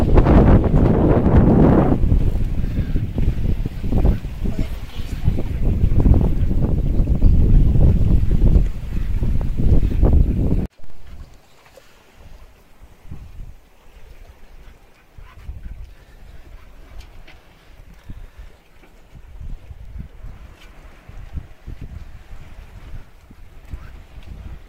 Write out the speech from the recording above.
(no speech)